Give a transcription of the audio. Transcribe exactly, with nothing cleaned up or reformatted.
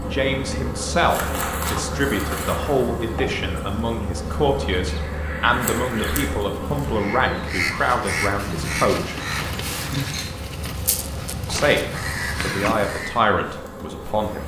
James himself distributed the whole edition among his courtiers and among the people of humbler rank who crowded round his coach. Safe, but the eye of the tyrant was upon him.